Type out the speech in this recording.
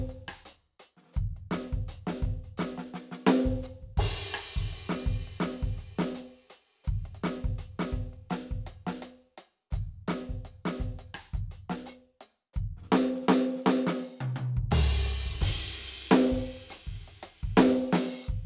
(no speech)